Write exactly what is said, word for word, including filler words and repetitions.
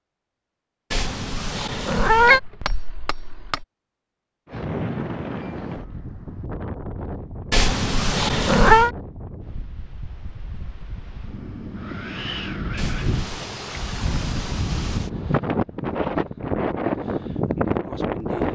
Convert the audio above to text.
Hindi ko kasi hindi